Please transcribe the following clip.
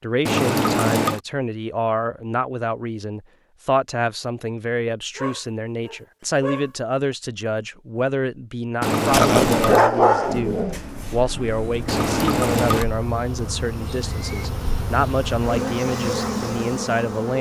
Duration, time, and eternity are, not without reason, thought to have something very abstruse in their nature. Hence I leave it to others to judge whether it be not probable that our ideas do, whilst we are awake, succeed one another in our minds at certain distances, not much unlike the images in the inside of a lamp.